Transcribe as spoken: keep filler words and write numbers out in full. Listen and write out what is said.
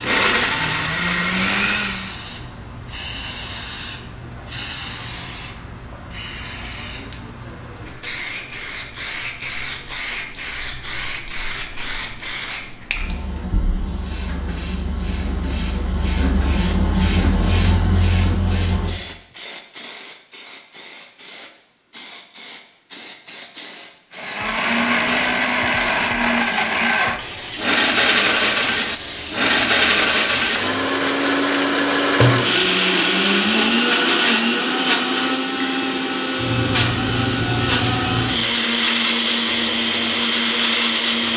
(no speech)